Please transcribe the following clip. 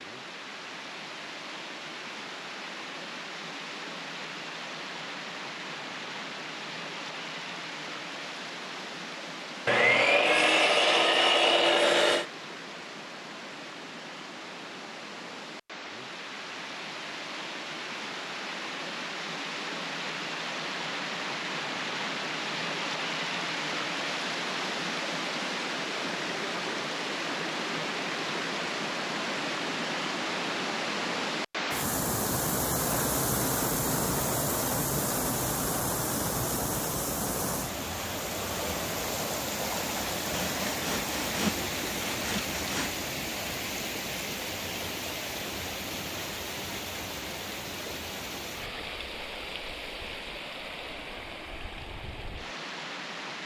(no speech)